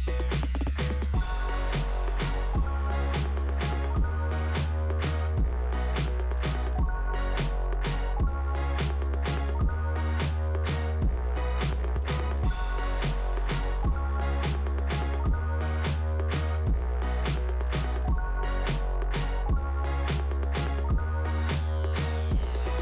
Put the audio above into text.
(no speech)